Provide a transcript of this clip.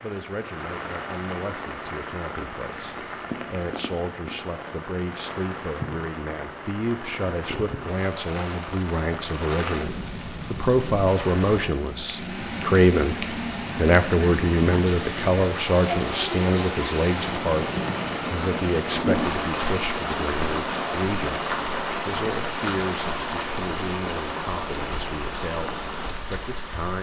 put his regiment unmolested to a camping place, and its soldiers slept the brave sleep of a wearied man. The youth shot a swift glance along the blue ranks of the regiment. The profiles were motionless, craven, and afterward he remembered that the color sergeant was standing with his legs apart, as if he expected to be pushed to the greater region. His old fears of stupidity and incompetence reassailed, but this time